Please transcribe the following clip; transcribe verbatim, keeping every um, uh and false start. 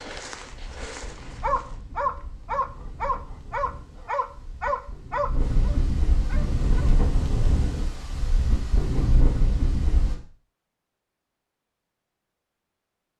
(no speech)